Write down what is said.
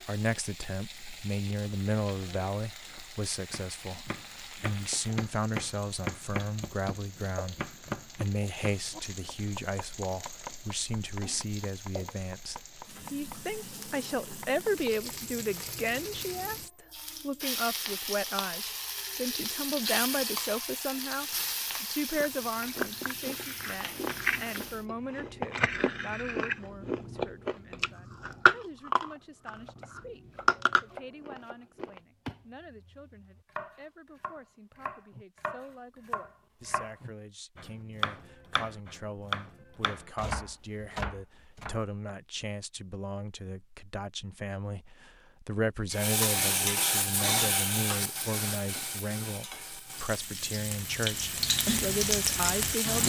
Our next attempt, made near the middle of the valley, was successful, and we soon found ourselves on firm, gravelly ground, and made haste to the huge ice wall, which seemed to recede as we advanced. "Do you think I shall ever be able to do it again?" she asked, looking up with wet eyes. Then she tumbled down by the sofa somehow. The 2 pairs of arms and 2 faces met, and for a moment or two, not a word more was heard from anybody. The others were too much astonished to speak, so Katie went on explaining. None of the children had ever before seen Papa behave so like a boy. The sacrilege came near causing trouble and would have cost us dear had the totem not chanced to belong to the Kadachin family, the representative of which is a member of the newly organized Wrangell Presbyterian Church. And whether those eyes beheld